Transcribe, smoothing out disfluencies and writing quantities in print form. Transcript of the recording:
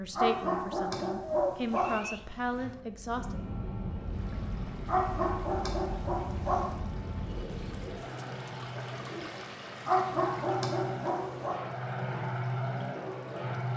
statement for something, came across a pallid, exhausted